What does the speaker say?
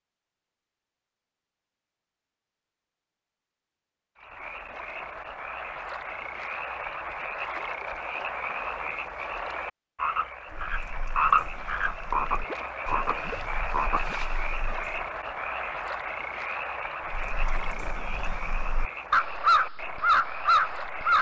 (no speech)